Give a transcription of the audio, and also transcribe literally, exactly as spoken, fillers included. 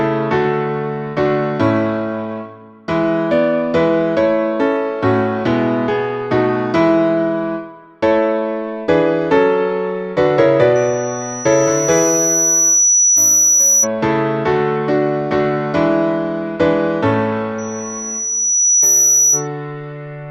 (no speech)